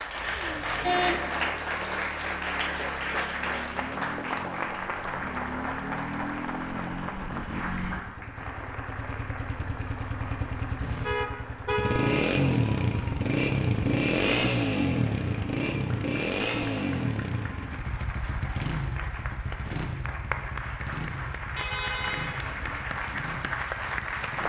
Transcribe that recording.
(no speech)